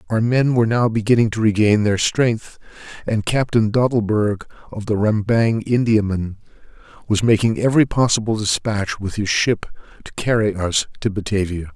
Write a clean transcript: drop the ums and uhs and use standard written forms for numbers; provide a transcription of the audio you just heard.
Our men were now beginning to regain their strength, and Captain Doddelberg of the Rembang Indiaman was making every possible dispatch with his ship to carry us to Batavia.